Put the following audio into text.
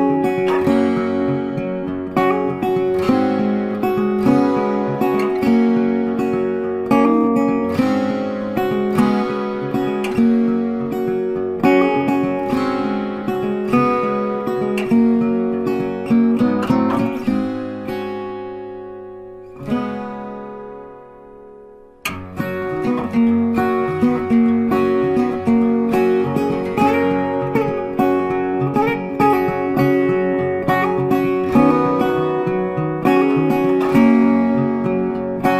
(no speech)